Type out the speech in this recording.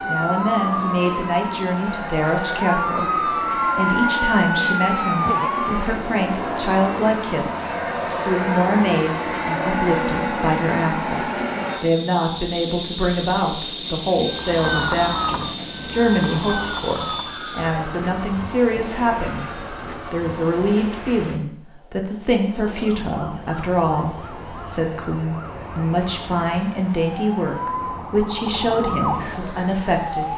Now and then he made the night journey to Darreuch Castle, and each time she met him with her frank, childlike kiss, he was more amazed and uplifted by her aspect. They have not been able to bring about the wholesale disaster Germany hoped for, and when nothing serious happens, there is a relieved feeling that the things are futile after all, said Kuhn, in much fine and dainty work, which she showed him with unaffected